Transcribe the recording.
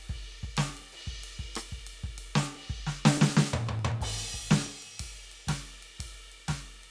(no speech)